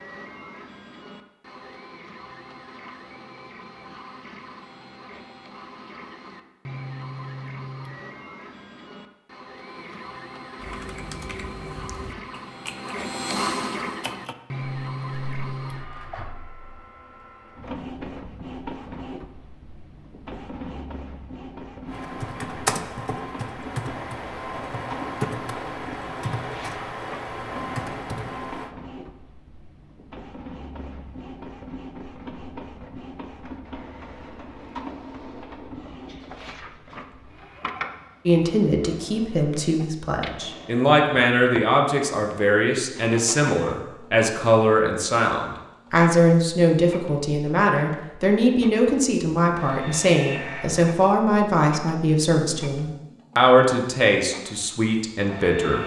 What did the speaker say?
We intended to keep him to his pledge. In like manner, the objects are various and dissimilar, as color and sound. As there is no difficulty in the matter, there need be no conceit on my part in saying that so far my advice might be of service to him. Hour to taste to sweet and bitter.